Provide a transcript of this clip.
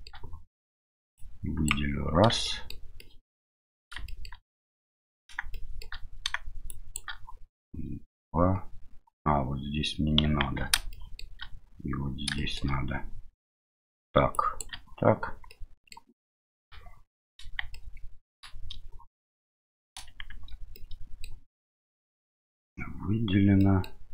Выделю раз. Два. Вот здесь мне не надо. И вот здесь надо. Так. Так. Выделено.